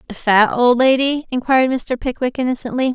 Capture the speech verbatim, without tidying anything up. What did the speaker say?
The fat old lady? Inquired Mister Pickwick innocently.